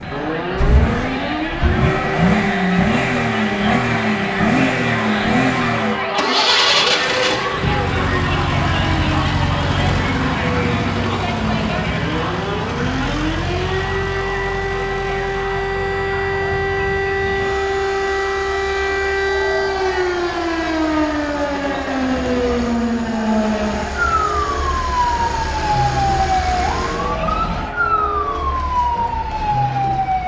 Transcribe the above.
(no speech)